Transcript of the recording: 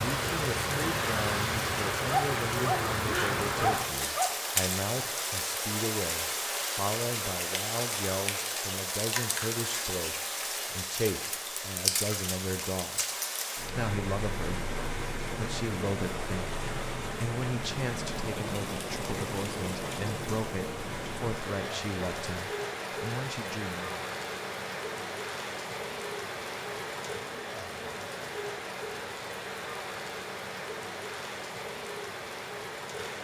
Reaching the smooth ground where only the movement was overtaken, I mount and speed away, followed by wild yells from a dozen Kurdish throats and chased by a dozen of their dogs. Now he loveth her, but she loatheth him. And when he chanced to take an oath of triple divorcement and broke it, forthright she left him. And when she drew near,